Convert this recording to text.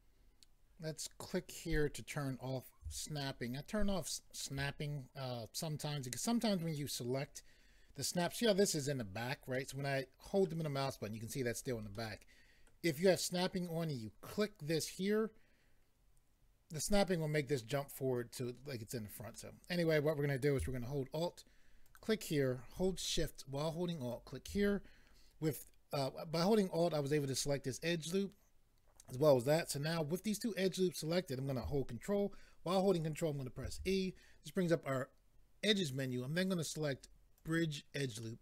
Let's click here to turn off snapping. I turn off snapping sometimes, because sometimes when you select the snap, see how this is in the back, right? So when I hold them in the mouse button, you can see that's still in the back. If you have snapping on and you click this here, the snapping will make this jump forward to like it's in the front. So anyway, what we're going to do is we're going to hold Alt, click here, hold Shift while holding Alt, click here. With by holding Alt, I was able to select this edge loop as well as that. So now with these two edge loops selected, I'm going to hold Control. While holding Control, I'm going to press E. This brings up our edges menu. I'm then going to select Bridge Edge Loop.